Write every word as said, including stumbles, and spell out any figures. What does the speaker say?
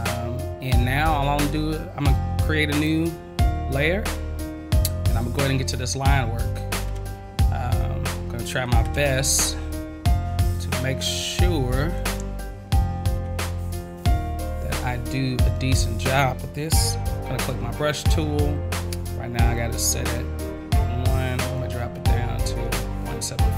Um, and now all I'm gonna do, I'm gonna create a new layer, and I'm gonna go ahead and get to this line work. Um, I'm gonna try my best to make sure that I do a decent job with this. I'm gonna click my brush tool. Right now I got it set at one. I'm gonna drop it down to one seventy-five.